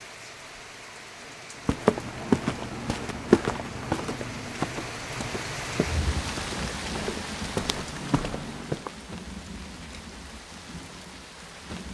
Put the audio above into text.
(no speech)